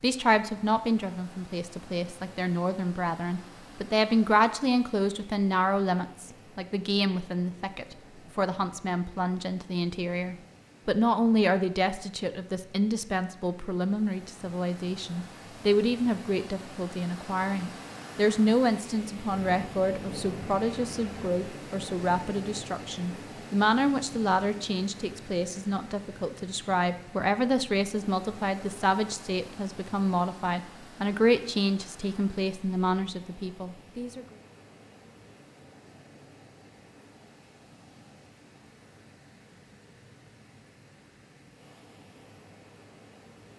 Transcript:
These tribes have not been driven from place to place like their northern brethren, but they have been gradually enclosed within narrow limits, like the game within the thicket, before the huntsmen plunge into the interior. But not only are they destitute of this indispensable preliminary to civilization, they would even have great difficulty in acquiring it. There is no instance upon record of so prodigious a growth or so rapid a destruction. The manner in which the latter change takes place is not difficult to describe. Wherever this race is multiplied, the savage state has become modified, and a great change has taken place in the manners of the people. These are